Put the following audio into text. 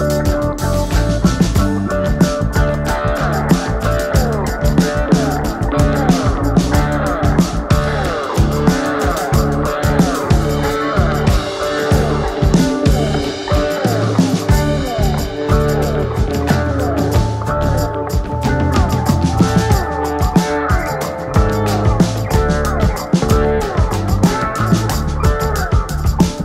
(no speech)